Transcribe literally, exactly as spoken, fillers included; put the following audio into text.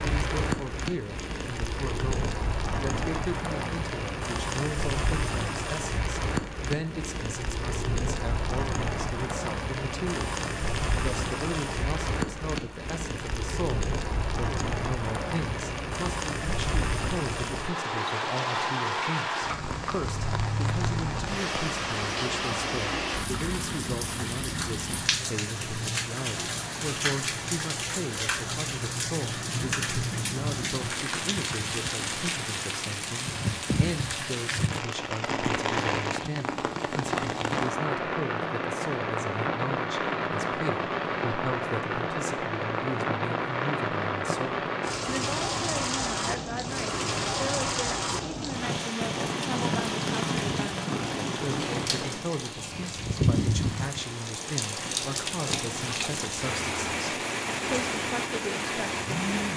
for clear in the four goals, yet if they come into it, which knows all things by its essence, then its essence must needs have all things of itself in material. Thus the early philosophers held that the essence of the soul, though it can know all things, must be actually composed of the principles of all material things. First, because of the material principle of which they spoke, the various results do not exist save in potentiality. Therefore, we must say that the cognitive soul is a potentiality both to the images which are the principles of something, and to those which are the principles of understanding. Consequently, it is not hold that the soul has innate knowledge, as Plato, who held that the participated ideas remain immovable in the soul. The voluntary movement at God night, there was the speaking the night and there assembled on the cosmic environment. Where the acts of intelligible species, by which we actually understand, are caused by sympathetic substances. Those reflectively expressed.